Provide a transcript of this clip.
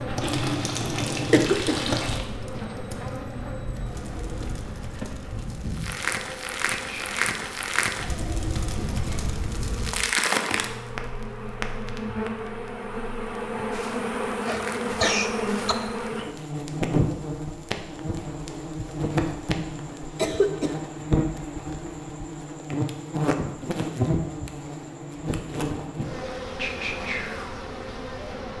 (no speech)